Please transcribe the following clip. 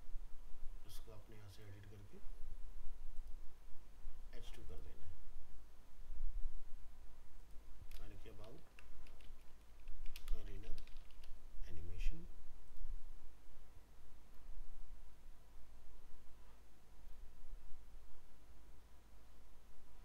उसको अपने यहाँ से एडिट करके H2 कर देना है, यानी कि अबाउट अरेना एनिमेशन।